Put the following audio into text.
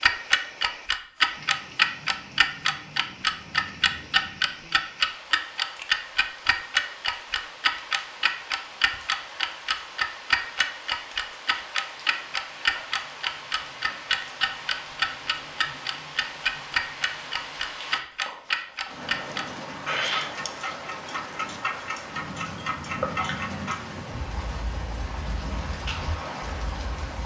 (no speech)